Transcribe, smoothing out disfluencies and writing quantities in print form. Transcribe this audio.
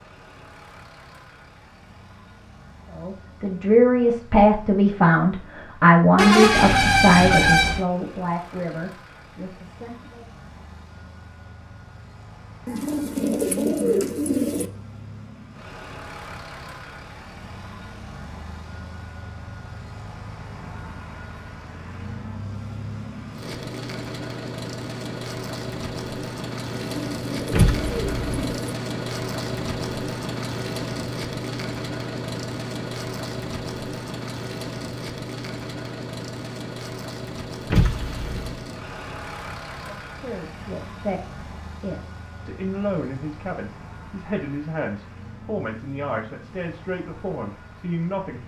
The dreariest path to be found, I wandered up the side of the slow black river with the sitting alone in his cabin, his head in his hands, torment in the eyes that stared straight before him, seeing nothing.